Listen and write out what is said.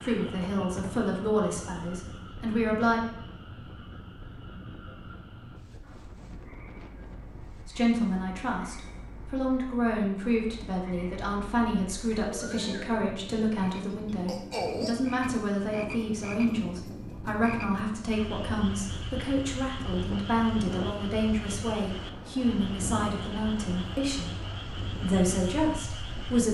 True, the hills are full of lawless fellows, and we are obliged. Gentlemen, I trust. Prolonged groan proved to Beverly that Aunt Fanny had screwed up sufficient courage to look out of the window. It doesn't matter whether they are thieves or angels. I reckon I'll have to take what comes. The coach rattled and bounded along a dangerous way, hewn in the side of the mountain. Bishop, though so just, was a